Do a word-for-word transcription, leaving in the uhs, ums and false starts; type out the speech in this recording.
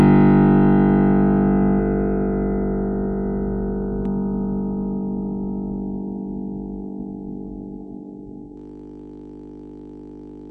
(no speech)